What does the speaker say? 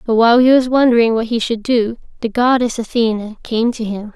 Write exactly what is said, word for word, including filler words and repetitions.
But while he was wondering what he should do, the goddess Athena came to him.